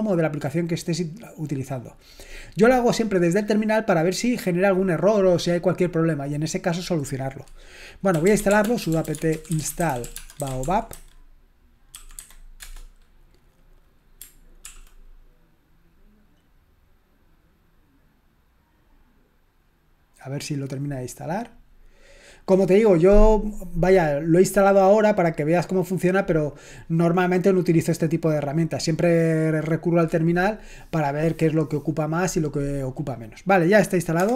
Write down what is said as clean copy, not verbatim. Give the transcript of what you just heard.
o de la aplicación que estés utilizando. Yo lo hago siempre desde el terminal para ver si genera algún error o si hay cualquier problema y en ese caso solucionarlo. Bueno, voy a instalarlo, sudo apt install Baobab. A ver si lo termina de instalar. Como te digo, yo, lo he instalado ahora para que veas cómo funciona, pero normalmente no utilizo este tipo de herramientas. Siempre recurro al terminal para ver qué es lo que ocupa más y lo que ocupa menos. Vale, ya está instalado.